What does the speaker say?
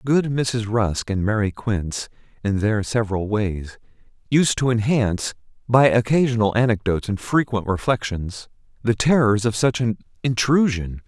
Good Mrs. Rusk and Mary Quince, in their several ways, used to enhance, by occasional anecdotes and frequent reflections, the terrors of such an intrusion